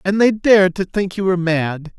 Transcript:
and they dared to think you were mad.